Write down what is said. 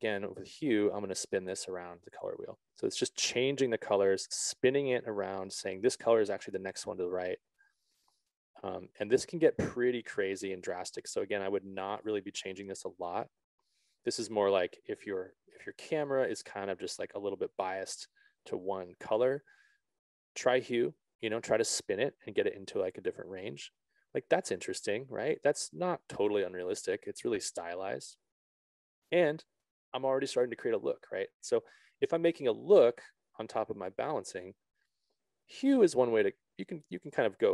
again, with hue, I'm going to spin this around the color wheel. So it's just changing the colors, spinning it around, saying this color is actually the next one to the right. And this can get pretty crazy and drastic. So again, I would not really be changing this a lot. This is more like if your camera is kind of just like a little bit biased to one color, try hue, you know, try to spin it and get it into like a different range. Like that's interesting, right? That's not totally unrealistic. It's really stylized. And I'm already starting to create a look, right? So if I'm making a look on top of my balancing, hue is one way to, you can kind of go